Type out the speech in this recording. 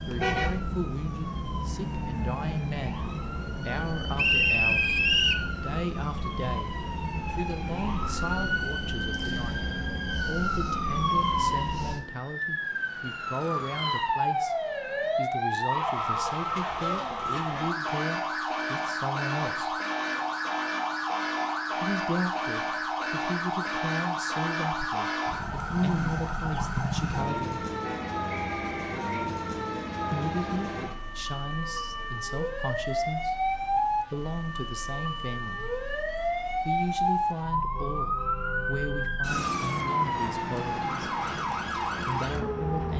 through caring for wounded, sick and dying men, hour after hour, day after day, through the long silent watches of the night, all the tender sentimentality we go around the place is the result of the sacred thought we live there with someone else. It is doubtful if we would have climbed so rapidly if any other place than Chicago. Nudity, shyness and self-consciousness belong to the same family. We usually find all where we find any one of these qualities, and they are all